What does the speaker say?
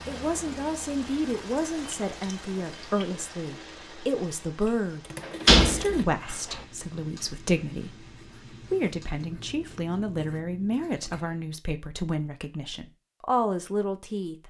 "It wasn't us, indeed it wasn't," said Anthea earnestly. "It was the bird." "East or west?" said Louise with dignity. "We are depending chiefly on the literary merit of our newspaper to win recognition." "All is little teeth,"